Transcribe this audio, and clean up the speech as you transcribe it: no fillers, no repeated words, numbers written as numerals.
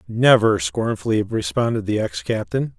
Never, scornfully responded the ex-captain.